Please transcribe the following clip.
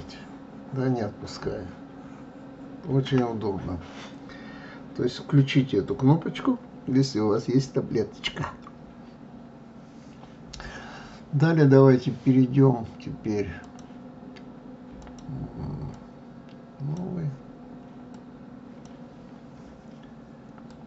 Да, не отпускаю. Очень удобно. То есть включите эту кнопочку, если у вас есть таблеточка. Далее давайте перейдем теперь. Новый.